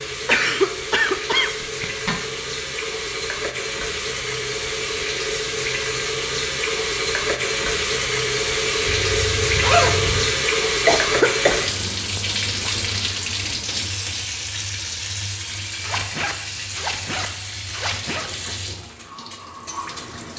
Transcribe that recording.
(no speech)